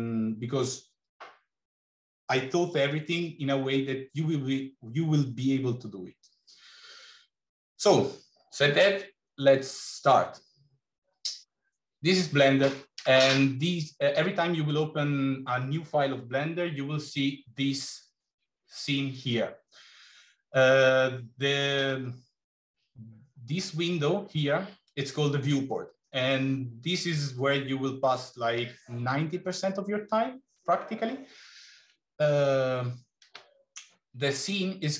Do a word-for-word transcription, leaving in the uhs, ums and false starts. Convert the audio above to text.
because I thought everything in a way that you will be, you will be able to do it. So, said that, let's start. This is Blender, and these, uh, every time you will open a new file of Blender, you will see this scene here. Uh, the, this window here, it's called the viewport. And this is where you will pass like ninety percent of your time, practically. Uh, the scene is